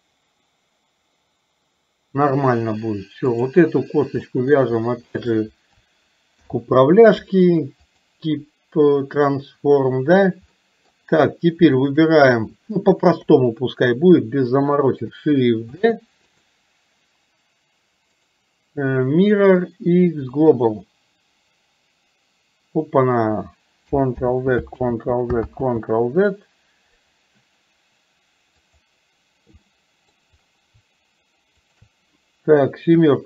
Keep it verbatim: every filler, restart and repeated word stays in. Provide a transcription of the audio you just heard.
Нормально будет. Все, вот эту косточку вяжем опять же к управляшке тип трансформ, да. Так, теперь выбираем, ну по-простому пускай будет, без заморочек, Shift D, Mirror X Global. Опа-на, Ctrl-Z, Ctrl-Z, Ctrl-Z. Так, семерка.